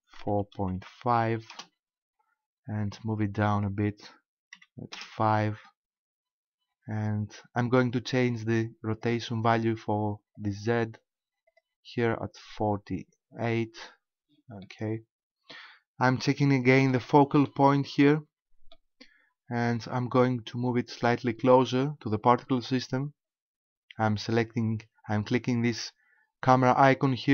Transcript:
4.5 and move it down a bit at 5, and I'm going to change the rotation value for the Z here at 48. Okay, I'm checking again the focal point here, and I'm going to move it slightly closer to the particle system. I'm clicking this camera icon here